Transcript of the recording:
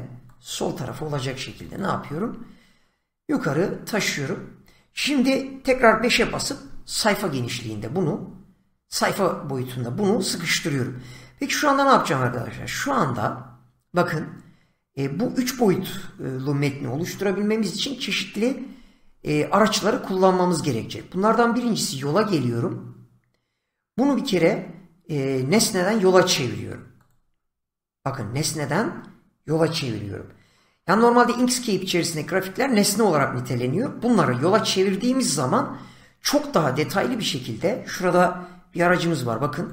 sol tarafa olacak şekilde ne yapıyorum? Yukarı taşıyorum. Şimdi tekrar 5'e basıp sayfa genişliğinde bunu, sayfa boyutunda bunu sıkıştırıyorum. Peki şu anda ne yapacağım arkadaşlar? Şu anda bakın bu 3 boyutlu metni oluşturabilmemiz için çeşitli araçları kullanmamız gerekecek. Bunlardan birincisi yola geliyorum. Bunu bir kere nesneden yola çeviriyorum. Bakın nesneden yola çeviriyorum. Yani normalde Inkscape içerisinde grafikler nesne olarak niteleniyor. Bunları yola çevirdiğimiz zaman çok daha detaylı bir şekilde şurada bir aracımız var bakın.